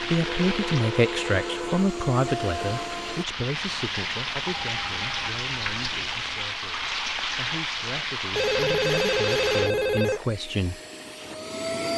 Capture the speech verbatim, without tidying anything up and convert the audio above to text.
We are permitted to make extracts from a private letter which bears the signature of a gentleman well known in business circles, and whose veracity we have never heard called in question.